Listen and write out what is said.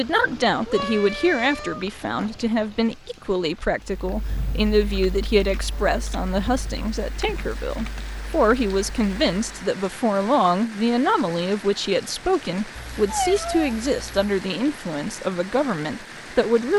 did not doubt that he would hereafter be found to have been equally practical in the view that he had expressed on the hustings at Tankerville, for he was convinced that before long the anomaly of which he had spoken would cease to exist under the influence of a government that would really